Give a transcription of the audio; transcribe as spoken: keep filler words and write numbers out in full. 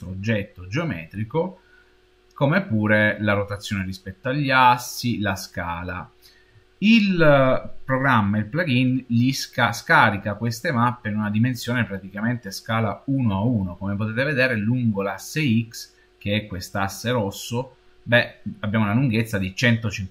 oggetto geometrico, come pure la rotazione rispetto agli assi, la scala. Il programma, il plugin, gli sca scarica queste mappe in una dimensione praticamente scala uno a uno. Come potete vedere, lungo l'asse X, che è quest'asse rosso, beh, abbiamo una lunghezza di centocinquanta